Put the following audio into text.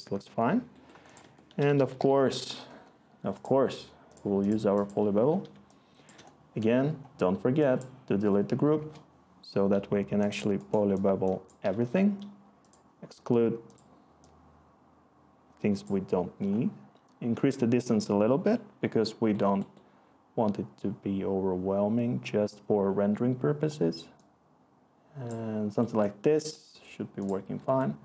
looks fine. And of course, we'll use our poly bevel. Again, don't forget to delete the group, so that we can actually poly bevel everything, exclude things we don't need. Increase the distance a little bit, because we don't want it to be overwhelming just for rendering purposes. And something like this should be working fine.